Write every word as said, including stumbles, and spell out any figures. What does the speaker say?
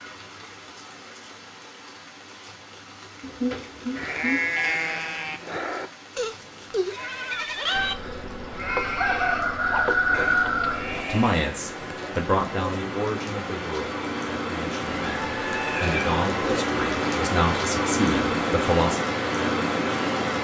Timaeus had brought down the origin of the world at the ancient man, and the dawn of history was now to succeed the philosophy.